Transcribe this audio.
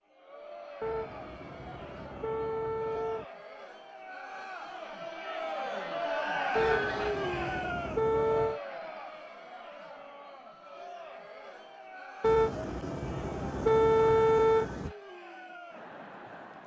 (no speech)